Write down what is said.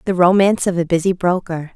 The Romance of a Busy Broker.